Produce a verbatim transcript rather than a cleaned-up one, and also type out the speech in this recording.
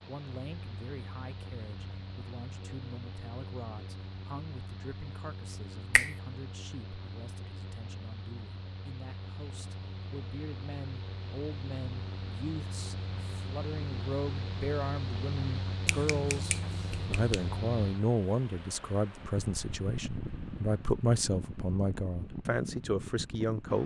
One lank and very high carriage, with longitudinal metallic rods, hung with the dripping carcasses of many hundred sheep, arrested his attention unduly. In that host were bearded men, old men, youths, fluttering robed, bare-armed women, girls. Neither inquiry nor wonder described the present situation, and I put myself upon my guard. Fancy to a frisky young colt